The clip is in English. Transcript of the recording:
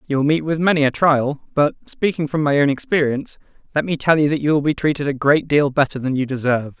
You'll meet with many a trial, but speaking from my own experience, let me tell you that you will be treated a great deal better than you deserve.